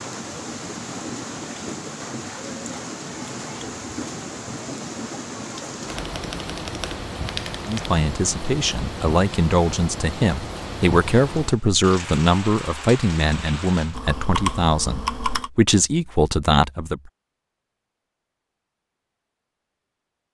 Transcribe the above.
By anticipation, alike indulgence to him, they were careful to preserve the number of fighting men and women at 20,000, which is equal to that of the